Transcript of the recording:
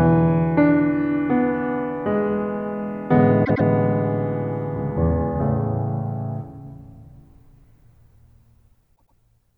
(no speech)